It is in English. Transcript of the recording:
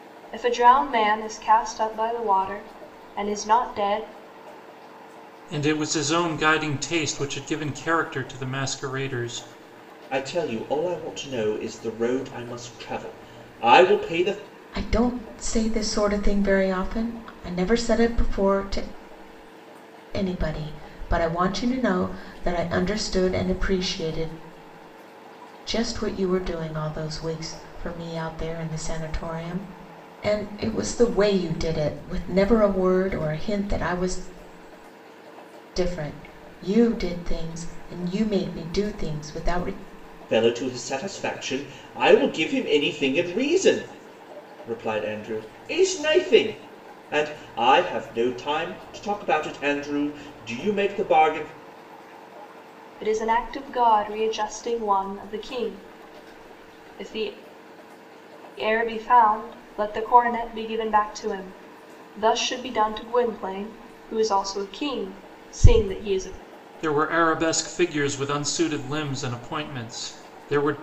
If a drowned man is cast up by the water, and is not dead, and it was his own guiding taste which had given character to the masqueraders. I tell you, all I want to know is the road I must travel. I will pay the... I don't say this sort of thing very often. I never said it before to anybody, but I want you to know that I understood and appreciated just what you were doing all those weeks for me out there in the sanatorium. And it was the way you did it, with never a word or a hint that I was different. You did things, and you made me do things without... Fellow, to his satisfaction, I will give him anything in reason, replied Andrew. It's nothing. And I have no time to talk about it, Andrew. Do you make the bargain? It is an act of God readjusting one of the king. If the heir be found, let the coronet be given back to him. Thus should be done to Gwynplaine, who is also a king, seeing that he is a... There were arabesque figures with unsuited limbs and appointments. There were